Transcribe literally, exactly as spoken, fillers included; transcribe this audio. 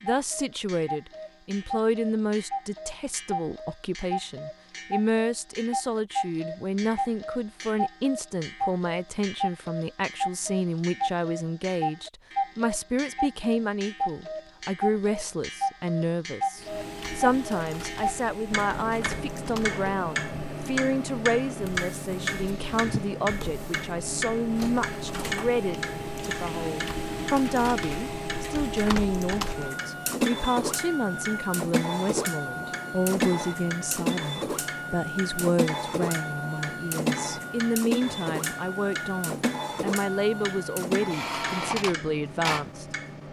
Thus situated, employed in the most detestable occupation, immersed in a solitude where nothing could for an instant pull my attention from the actual scene in which I was engaged, my spirits became unequal. I grew restless and nervous. Sometimes I sat with my eyes fixed on the ground, fearing to raise them lest they should encounter the object which I so much dreaded to behold. From Derby, still journeying northwards, we passed two months in Cumberland and Westmoreland. All was again silent, but his words rang in my ears. In the meantime, I worked on, and my labour was already considerably advanced.